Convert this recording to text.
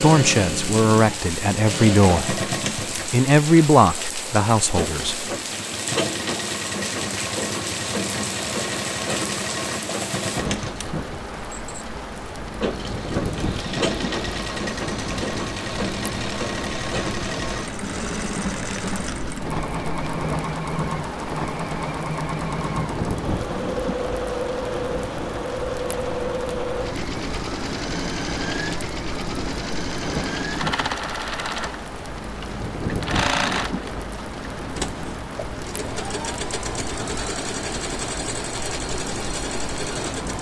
Storm sheds were erected at every door. In every block, the householders.